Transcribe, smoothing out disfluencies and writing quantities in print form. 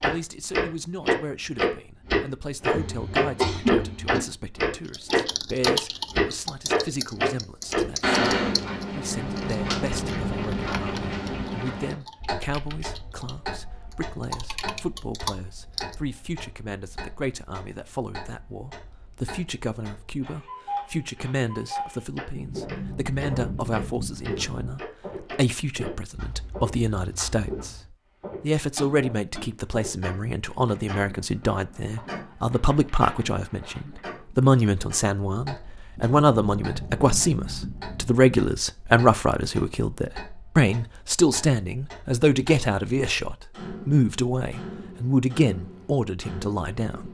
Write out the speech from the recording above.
At least it certainly was not where it should have been, and the place the hotel guides point out to unsuspecting tourists bears not the slightest physical resemblance to that site. We sent their best of our regular, and with them, cowboys, clerks, bricklayers, football players, 3 future commanders of the greater army that followed that war, the future governor of Cuba, future commanders of the Philippines, the commander of our forces in China, a future president of the United States. The efforts already made to keep the place in memory and to honour the Americans who died there are the public park which I have mentioned, the monument on San Juan, and one other monument at Guasimas, to the regulars and Rough Riders who were killed there. Rain, still standing, as though to get out of earshot, moved away, and Wood again ordered him to lie down.